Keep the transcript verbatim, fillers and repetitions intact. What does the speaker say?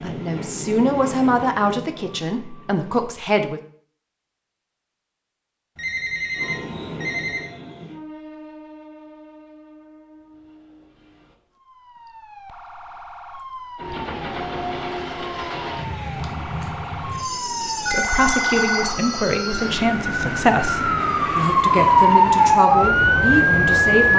And no sooner was her mother out of the kitchen, and the cook's head was prosecuting this inquiry with a chance of success. Like to get them into trouble, even to save